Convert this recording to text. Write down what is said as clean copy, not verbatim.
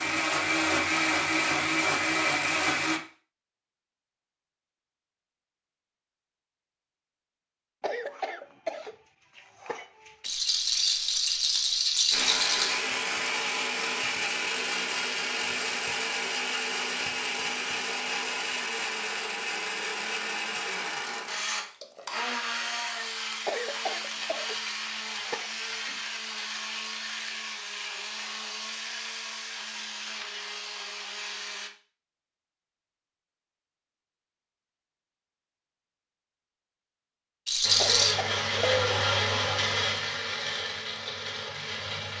(no speech)